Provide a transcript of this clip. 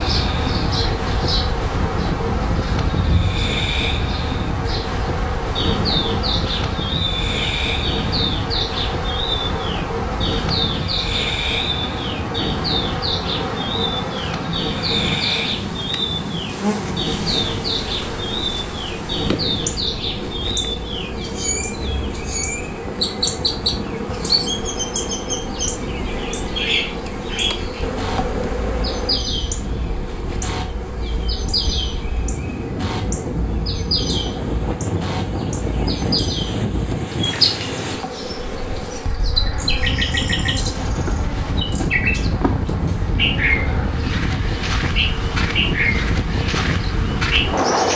(no speech)